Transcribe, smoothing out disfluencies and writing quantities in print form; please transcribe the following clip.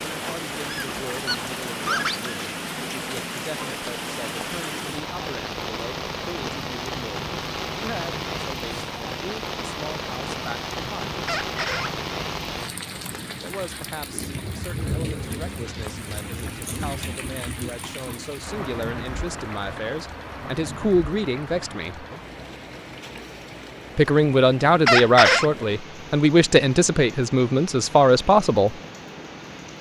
Party things are good and people are reacting in, which is with the definite type of self-returning to the upper end of the lake, the interviewed mode. You had, so based on you, a small house back behind. There was perhaps a certain element of recklessness in my visit to the house of the man who had shown so singular an interest in my affairs, and his cool greeting vexed me. Pickering would undoubtedly arrive shortly, and we wished to anticipate his movements as far as possible.